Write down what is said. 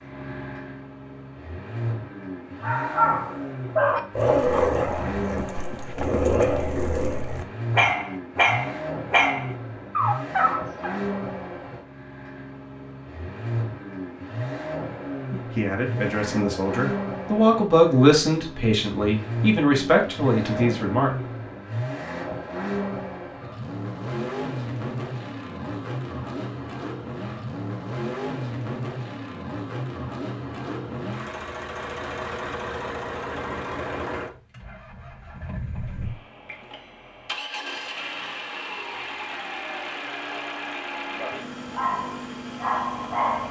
He added, addressing the soldier. The Wogglebug listened patiently, even respectfully, to these remarks.